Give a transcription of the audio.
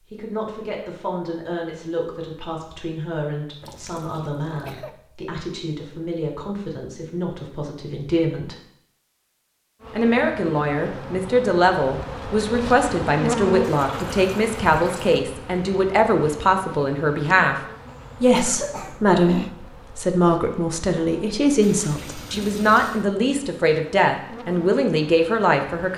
He could not forget the fond and earnest look that had passed between her and some other man, the attitude of familiar confidence, if not of positive endearment. An American lawyer, Mr. DeLevel, was requested by Mr. Whitlock to take Miss Cavell's case and do whatever was possible in her behalf. Yes, madam, said Margaret more steadily. It is insult. She was not in the least afraid of death, and willingly gave her life for her